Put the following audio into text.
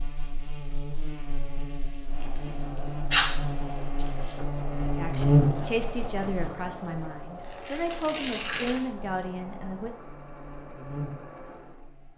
Action chased each other across my mind. Then I told him of Spoon and Guardian and the whistle.